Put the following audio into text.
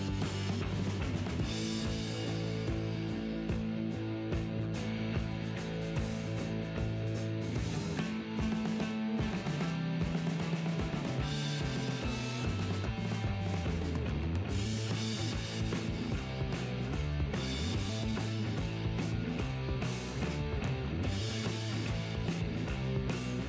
(no speech)